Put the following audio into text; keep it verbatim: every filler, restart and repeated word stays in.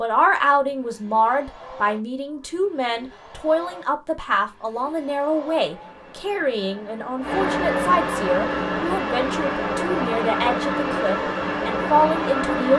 But our outing was marred by meeting two men toiling up the path along the narrow way, carrying an unfortunate sightseer who had ventured too near the edge of the cliff and fallen into the